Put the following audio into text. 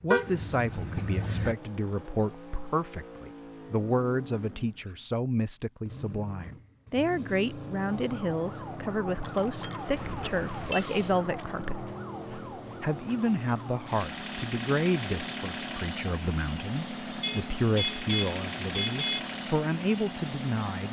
What disciple could be expected to report perfectly the words of a teacher so mystically sublime? They are great rounded hills covered with close, thick turf like a velvet carpet. Have even had the heart to degrade this first preacher of the mountain, the purest hero of liberty, for unable to deny